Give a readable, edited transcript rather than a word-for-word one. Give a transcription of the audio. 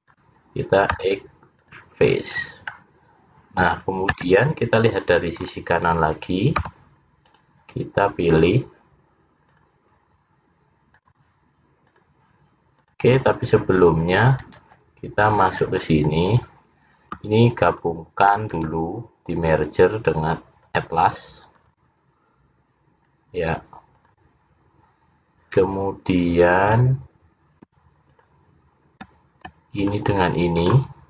kita X face. Nah, kemudian kita lihat dari sisi kanan lagi, kita pilih oke, tapi sebelumnya kita masuk ke sini. Ini gabungkan dulu, di merger dengan Atlas ya. Kemudian ini dengan ini